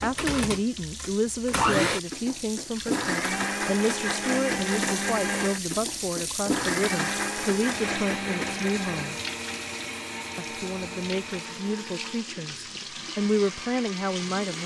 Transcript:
After we had eaten, Elizabeth selected a few things from her tent, and Mr. Stewart and Mrs. White drove the buckboard across the river to leave the tent in its new home. To one of the Maker's beautiful creatures, and we were planning how we might have